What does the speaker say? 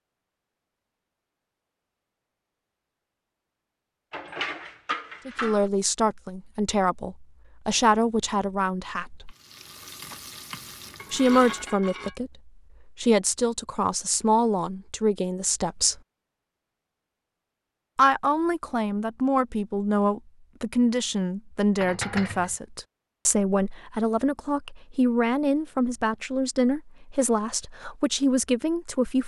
Particularly startling and terrible, a shadow which had a round hat. She emerged from the thicket. She had still to cross a small lawn to regain the steps. I only claim that more people know the condition than dare to confess it. Say when, at 11 o'clock, he ran in from his bachelor's dinner, his last, which he was giving to a few